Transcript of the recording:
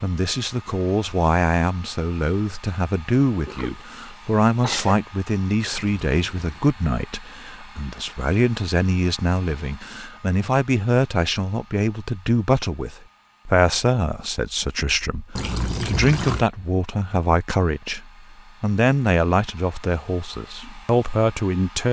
and this is the cause why I am so loath to have ado with you, for I must fight within these 3 days with a good knight, and as valiant as any is now living, and if I be hurt I shall not be able to do battle with. Fair sir, said Sir Tristram, to drink of that water have I courage. And then they alighted off their horses, told her to interpret